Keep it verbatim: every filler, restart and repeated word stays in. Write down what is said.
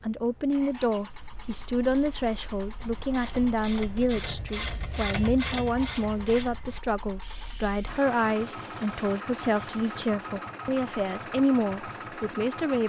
and opening the door, he stood on the threshold, looking up and down the village street, while Minta once more gave up the struggle, dried her eyes, and told herself to be cheerful. No affairs anymore, with Mister Rabbit